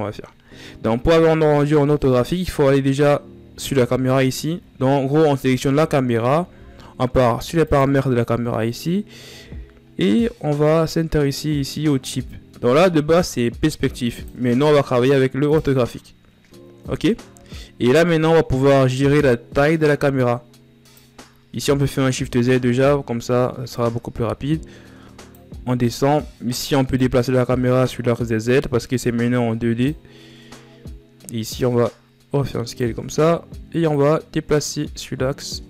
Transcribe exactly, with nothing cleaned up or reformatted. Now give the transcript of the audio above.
On va faire. Donc pour avoir un rendu en orthographique, il faut aller déjà sur la caméra ici. Donc en gros, on sélectionne la caméra, on part sur les paramètres de la caméra ici, et on va center ici, ici au type. Donc là de base c'est perspective, mais nous on va travailler avec le orthographique. Ok. Et là maintenant on va pouvoir gérer la taille de la caméra. Ici on peut faire un shift Z déjà, comme ça ça sera beaucoup plus rapide. On descend. Ici on peut déplacer la caméra sur l'axe des Z parce que c'est maintenant en deux D. Et ici on va on va faire un scale comme ça et on va déplacer sur l'axe